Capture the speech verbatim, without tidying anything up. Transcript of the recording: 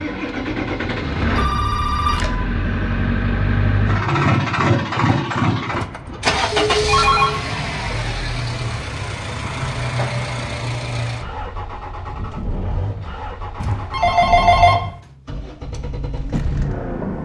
(no speech)